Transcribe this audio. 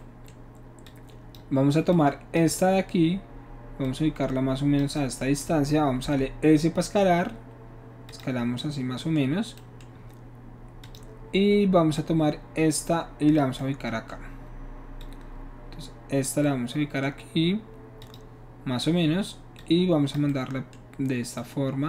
Vamos a tomar esta de aquí, vamos a ubicarla más o menos a esta distancia, vamos a darle S para escalar, escalamos así más o menos, y vamos a tomar esta y la vamos a ubicar acá. Entonces esta la vamos a ubicar aquí, más o menos, y vamos a mandarla de esta forma